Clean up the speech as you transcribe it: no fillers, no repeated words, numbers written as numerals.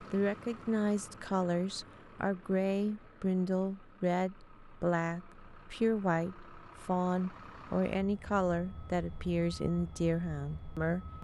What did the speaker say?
The recognized colors are gray, brindle, red, black, pure white, fawn, or any color that appears in the deerhound.